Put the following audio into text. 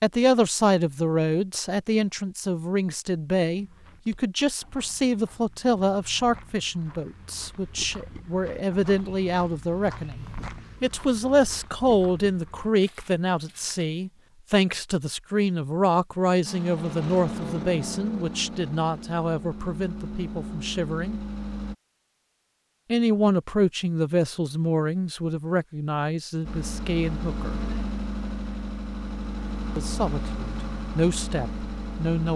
At the other side of the roads, at the entrance of Ringstead Bay, you could just perceive a flotilla of shark fishing boats, which were evidently out of the reckoning. It was less cold in the creek than out at sea, thanks to the screen of rock rising over the north of the basin, which did not, however, prevent the people from shivering. Anyone approaching the vessel's moorings would have recognized the Biscayan hooker. The solitude, no step, no noise.